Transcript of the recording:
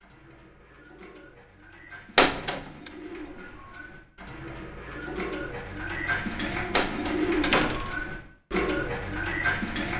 (no speech)